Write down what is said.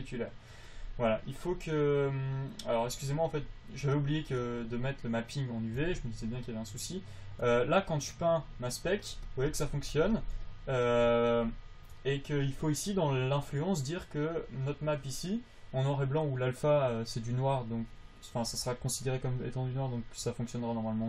Voilà, il faut que... Alors excusez-moi, en fait, j'avais oublié de mettre le mapping en UV, je me disais bien qu'il y avait un souci. Là, quand je peins ma spec, vous voyez que ça fonctionne. Et qu'il faut ici, dans l'influence, dire que notre map ici, en noir et blanc, où l'alpha c'est du noir, donc enfin ça sera considéré comme étant du noir, donc ça fonctionnera normalement